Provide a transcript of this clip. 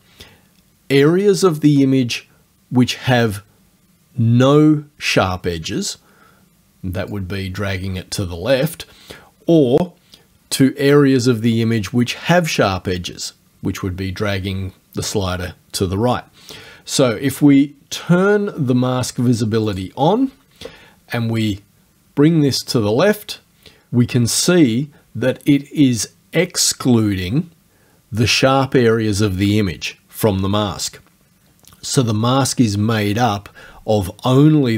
Areas of the image which have no sharp edges, that would be dragging it to the left, or to areas of the image which have sharp edges, which would be dragging the slider to the right. So if we turn the mask visibility on and we bring this to the left, we can see that it is excluding the sharp areas of the image from the mask. So the mask is made up of only